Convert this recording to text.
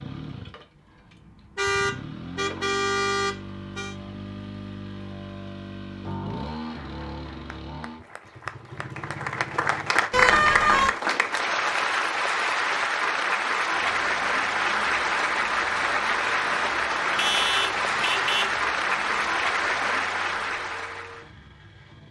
(no speech)